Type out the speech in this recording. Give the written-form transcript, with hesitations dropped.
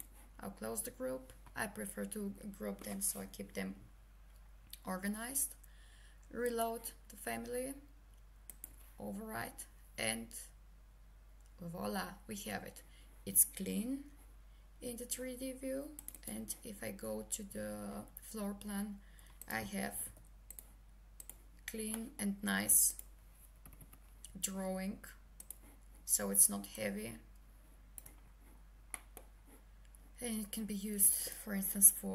I'll close the group. I prefer to group them so I keep them organized. Reload the family, overwrite, and voila, we have it. It's clean in the 3D view, and if I go to the floor plan, I have clean and nice drawing, so it's not heavy, and it can be used, for instance, for